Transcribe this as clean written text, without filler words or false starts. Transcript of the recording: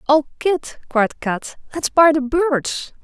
Oh kid, cried Kat, let's buy the birds.